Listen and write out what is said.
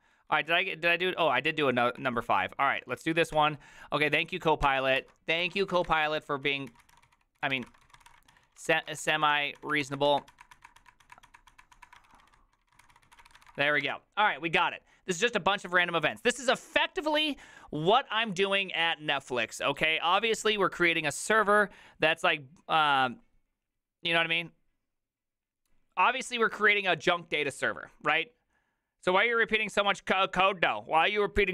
All right, did I do it? Oh, I did do a number 5. All right, let's do this one. Okay, thank you, Copilot. Thank you, Copilot, for being, I mean, semi-reasonable. There we go. All right, we got it. This is just a bunch of random events. This is effectively what I'm doing at Netflix, okay? Obviously, we're creating a server that's like, you know what I mean? Obviously, we're creating a junk data server, right? So why are you repeating so much code, though? Why are you repeating